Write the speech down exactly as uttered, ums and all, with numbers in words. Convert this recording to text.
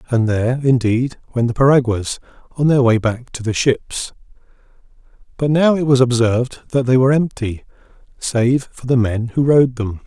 and there, indeed, went the piraguas, on their way back to the ships. But now it was observed that they were empty, save for the men who rowed them.